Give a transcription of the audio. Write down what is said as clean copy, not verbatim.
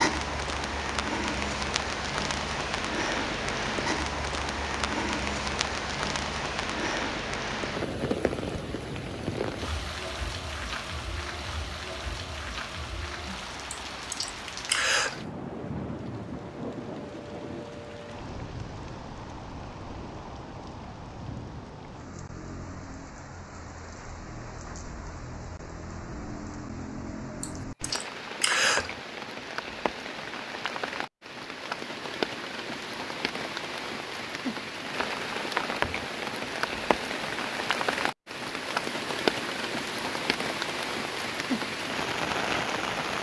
(no speech)